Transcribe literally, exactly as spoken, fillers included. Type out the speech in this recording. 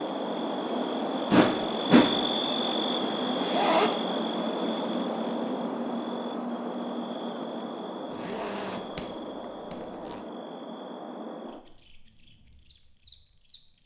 (no speech)